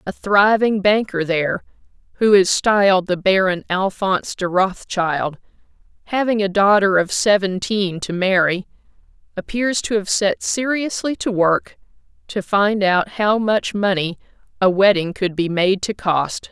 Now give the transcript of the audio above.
a thriving banker there, who is styled the Baron Alphonse de Rothschild, having a daughter of 17 to marry, appears to have set seriously to work to find out how much money a wedding could be made to cost.